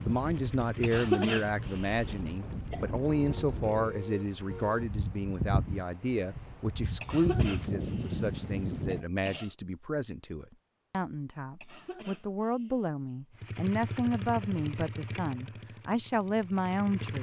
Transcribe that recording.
The mind does not err in the mere act of imagining, but only insofar as it is regarded as being without the idea, which excludes the existence of such things as it imagines to be present to it. Mountain top, with the world below me, and nothing above me but the sun, I shall live my own truth.